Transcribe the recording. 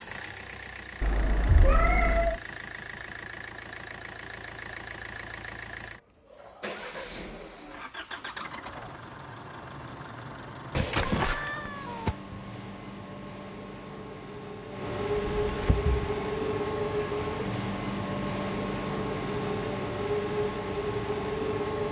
(no speech)